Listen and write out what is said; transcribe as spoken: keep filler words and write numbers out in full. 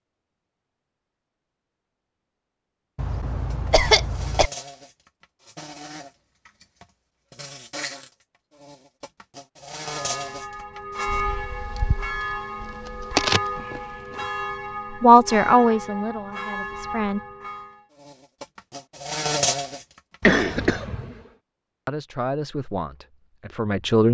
Walter, always a little ahead of his friend. Let us try this with want, and for my children